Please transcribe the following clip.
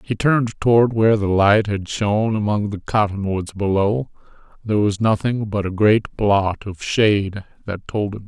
He turned toward where the light had shone among the cottonwoods below. There was nothing but a great blot of shade that told him